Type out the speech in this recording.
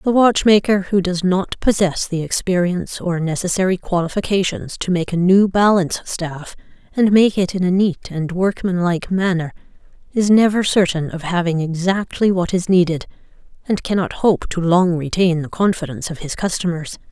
The watchmaker who does not possess the experience or necessary qualifications to make a new balance staff and make it in a neat and workmanlike manner is never certain of having exactly what is needed, and cannot hope to long retain the confidence of his customers.